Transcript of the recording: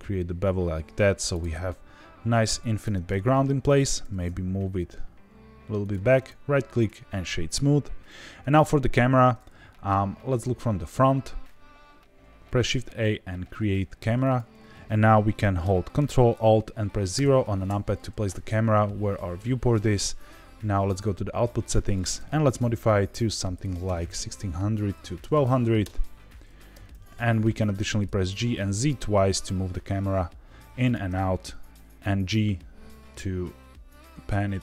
create the bevel like that, so we have nice infinite background in place. Maybe move it a little bit back, right click and shade smooth. And now for the camera, let's look from the front, press Shift A and create camera. And now we can hold Ctrl Alt and press 0 on the numpad to place the camera where our viewport is. Now let's go to the output settings and let's modify it to something like 1600 to 1200. And we can additionally press G and Z twice to move the camera in and out, and G to pan it